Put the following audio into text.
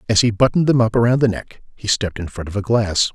As he buttoned them up around the neck, he stepped in front of a glass.